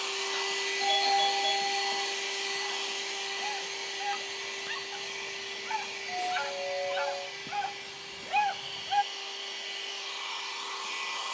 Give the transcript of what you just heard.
(no speech)